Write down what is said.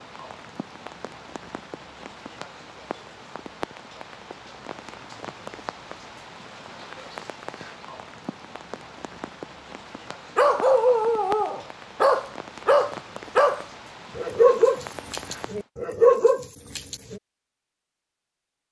(no speech)